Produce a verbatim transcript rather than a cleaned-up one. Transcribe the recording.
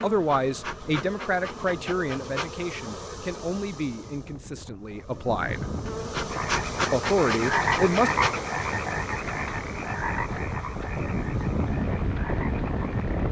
Otherwise, a democratic criterion of education can only be inconsistently applied. Authority, it must...